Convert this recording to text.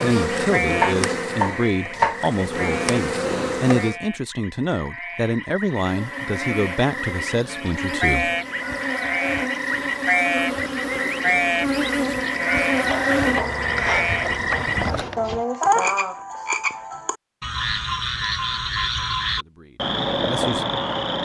and utility is, in the breed, almost world famous. And it is interesting to note that in every line does he go back to the said Splinter 2.